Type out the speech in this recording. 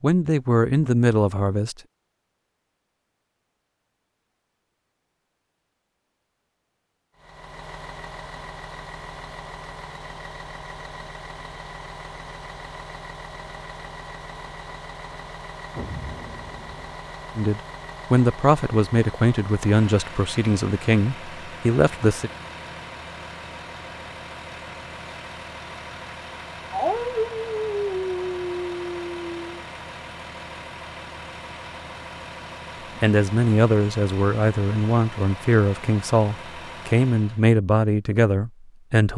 when they were in the middle of harvest. When the prophet was made acquainted with the unjust proceedings of the king, he left the city. And as many others as were either in want or in fear of King Saul came and made a body together, and